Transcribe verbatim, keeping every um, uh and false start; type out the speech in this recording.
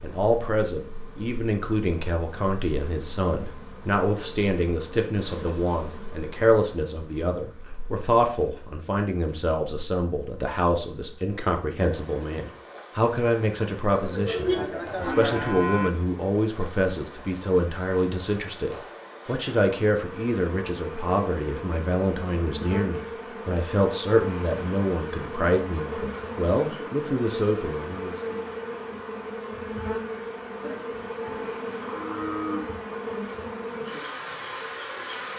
and all present, even including Cavalcanti and his son, notwithstanding the stiffness of the one and the carelessness of the other, were thoughtful on finding themselves assembled at the house of this incomprehensible man. How could I make such a proposition, especially to a woman who always professes to be so entirely disinterested? What should I care for either riches or poverty if my Valentine was near me, and I felt certain that no one could deprive me of her? Well, look through this opening and you will see.